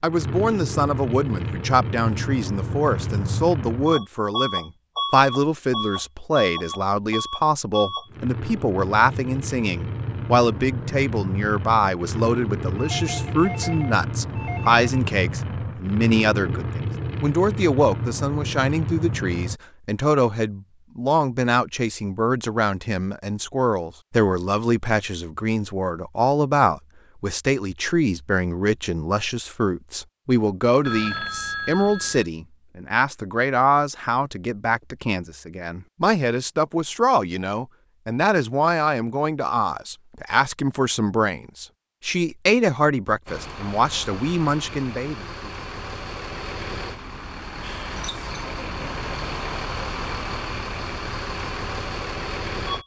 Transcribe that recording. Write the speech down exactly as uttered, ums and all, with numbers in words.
I was born the son of a woodman who chopped down trees in the forest and sold the wood for a living. Five little fiddlers played as loudly as possible, and the people were laughing and singing, while a big table nearby was loaded with delicious fruits and nuts, pies and cakes, and many other good things. When Dorothy awoke, the sun was shining through the trees, and Toto had long been out chasing birds around him and squirrels. There were lovely patches of greensward all about, with stately trees bearing rich and luscious fruits. We will go to the Emerald City and ask the Great Oz how to get back to Kansas again. My head is stuffed with straw, you know, and that is why I am going to Oz, to ask him for some brains. She ate a hearty breakfast and watched a wee munchkin baby.